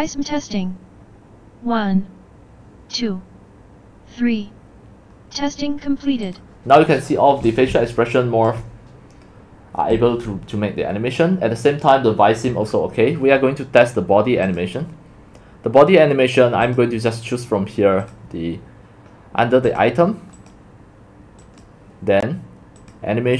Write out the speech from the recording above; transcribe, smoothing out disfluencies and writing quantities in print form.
ISM testing. 1, 2, 3. Testing completed. Now you can see all of the facial expression morph are able to make the animation. At the same time, the vice sim also okay. We are going to test the body animation. The body animation, I'm going to just choose from here under the item, then animation.